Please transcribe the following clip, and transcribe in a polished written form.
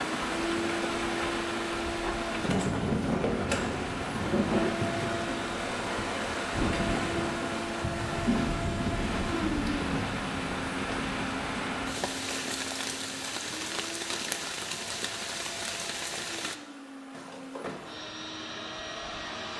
(no speech)